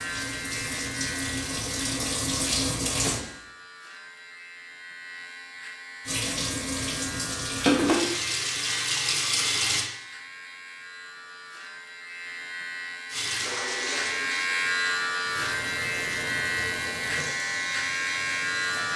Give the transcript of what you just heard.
(no speech)